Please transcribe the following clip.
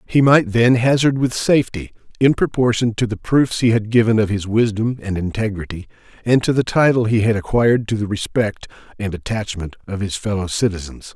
He might then hazard with safety, in proportion to the proofs he had given of his wisdom and integrity, and to the title he had acquired to the respect and attachment of his fellow citizens.